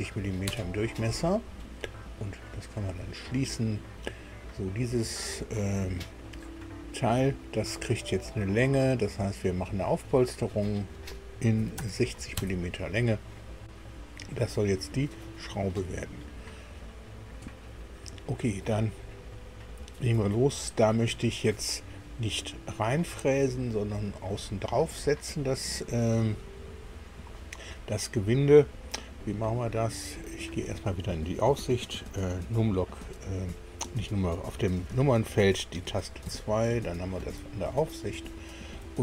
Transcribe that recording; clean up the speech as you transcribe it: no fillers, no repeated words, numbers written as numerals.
mm im Durchmesser und das kann man dann schließen. So, dieses Teil, das kriegt jetzt eine Länge, das heißt, wir machen eine Aufpolsterung in 60 mm Länge. Das soll jetzt die Schraube werden. Okay, dann legen wir los. Da möchte ich jetzt nicht reinfräsen, sondern außen drauf setzen, das Gewinde. Wie machen wir das? Ich gehe erstmal wieder in die Aufsicht, Numlock, nicht Nummer, auf dem Nummernfeld die Taste 2, dann haben wir das in der Aufsicht